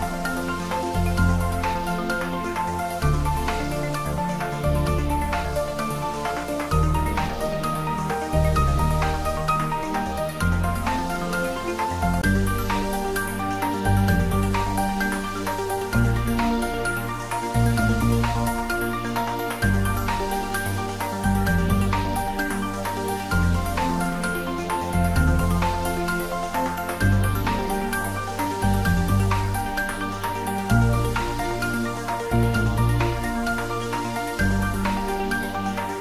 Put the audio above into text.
(no speech)